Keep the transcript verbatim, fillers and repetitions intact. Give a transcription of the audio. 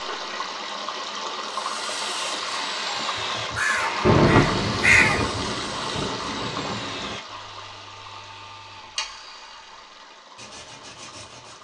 (no speech)